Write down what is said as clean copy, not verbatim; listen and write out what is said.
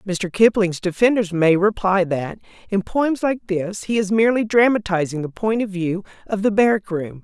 Mr. Kipling's defenders may reply that, in poems like this, he is merely dramatizing the point of view of the barrack room,